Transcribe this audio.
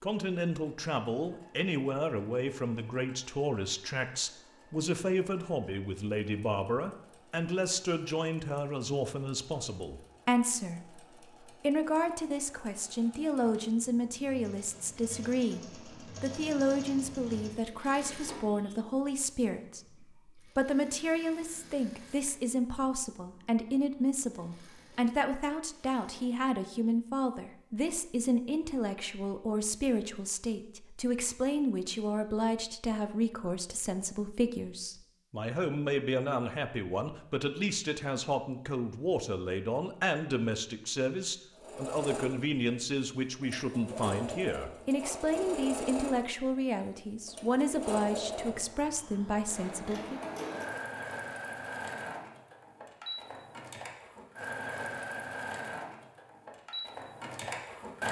Continental travel, anywhere away from the great tourist tracks, was a favoured hobby with Lady Barbara, and Leicester joined her as often as possible. Answer. In regard to this question, theologians and materialists disagree. The theologians believe that Christ was born of the Holy Spirit, but the materialists think this is impossible and inadmissible, and that without doubt he had a human father. This is an intellectual or spiritual state, to explain which you are obliged to have recourse to sensible figures. My home may be an unhappy one, but at least it has hot and cold water laid on, and domestic service, and other conveniences which we shouldn't find here. In explaining these intellectual realities, one is obliged to express them by sensible figures.